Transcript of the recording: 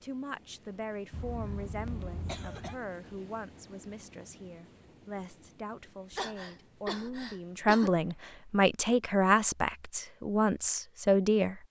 Too much the buried form resembles Of her who once was mistress here, Lest doubtful shade or moonbeam trembling Might take her aspect, once so dear.